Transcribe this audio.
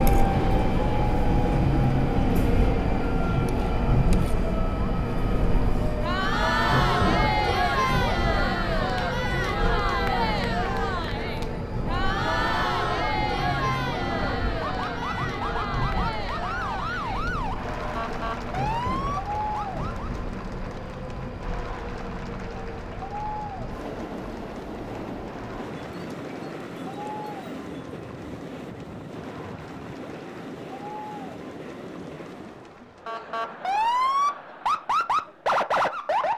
(no speech)